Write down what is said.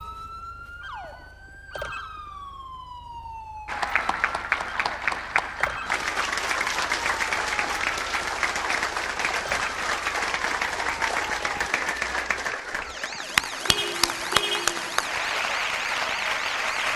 (no speech)